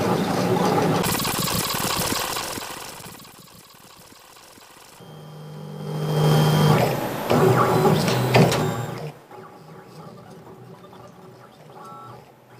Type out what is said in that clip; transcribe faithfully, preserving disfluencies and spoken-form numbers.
(no speech)